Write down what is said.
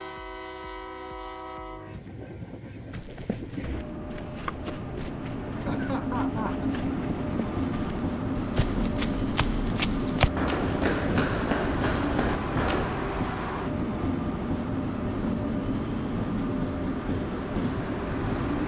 (no speech)